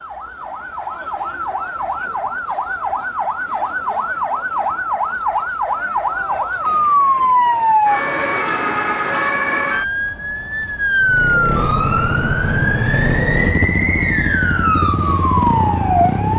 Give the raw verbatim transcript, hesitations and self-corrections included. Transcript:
(no speech)